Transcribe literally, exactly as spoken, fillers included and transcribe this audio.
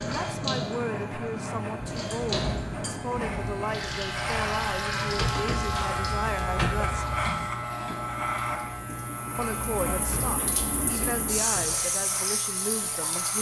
Perhaps my word appears somewhat too bold, exponing the delight of those fair eyes into which gazing my desire has rest. One accord had stopped, even as the eyes that as volition moved them must